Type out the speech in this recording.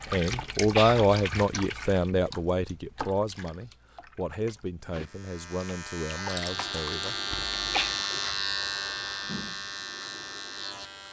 And, although I have not yet found out the way to get prize money, what has been taken has run into our mouths, however.